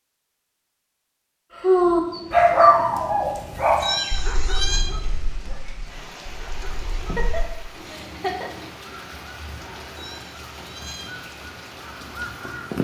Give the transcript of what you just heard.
(no speech)